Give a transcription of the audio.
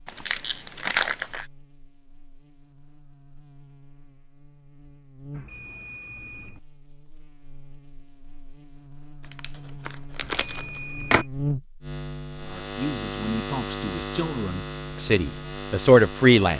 City, a sort of free land.